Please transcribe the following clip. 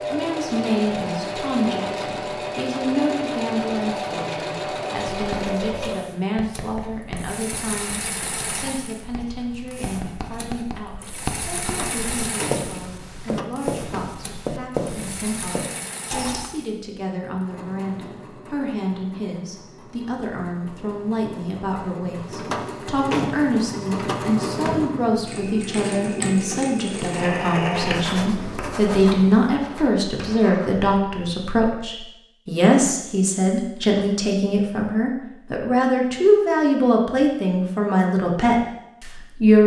Tonight's name is Tommy. He's a noted gambler and forger, has been convicted of manslaughter and other crimes, sent to the penitentiary and pardoned out. And large pots of faculty and art. They were seated together on the veranda, her hand in his, the other arm thrown lightly about her waist, talking earnestly and so engrossed with each other and the subject of their conversation that they did not at first observe the doctor's approach. "Yes," he said, gently taking it from her, "but rather too valuable a plaything for my little pet. You're